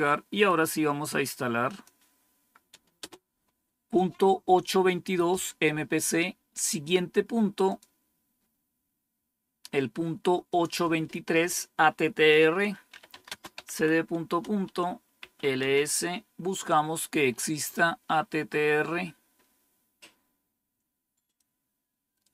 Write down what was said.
Y ahora sí vamos a instalar punto 822 MPC. Siguiente punto, el punto 823 ATTR. cd punto ls. Buscamos que exista ATTR.